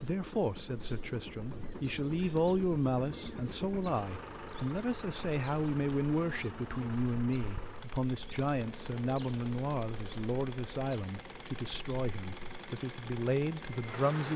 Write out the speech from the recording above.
Therefore, said Sir Tristram, ye shall leave all your malice, and so will I, and let us assay how we may win worship between you and me upon this giant Sir Nabon le Noire that is lord of this island, to destroy him, that it be laid to the drumsy